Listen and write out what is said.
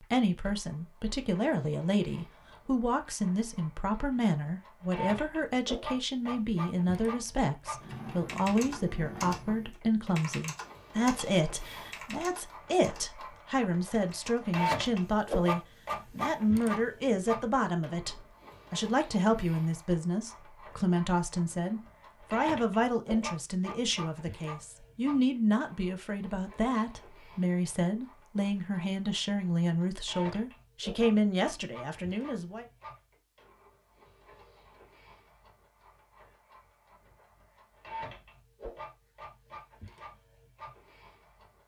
Any person, particularly a lady, who walks in this improper manner, whatever her education may be in other respects, will always appear awkward and clumsy. That's it, Hiram said, stroking his chin thoughtfully. That murder is at the bottom of it. I should like to help you in this business, Clement Austin said, for I have a vital interest in the issue of the case. You need not be afraid about that, Mary said, laying her hand assuringly on Ruth's shoulder. She came in yesterday afternoon as white.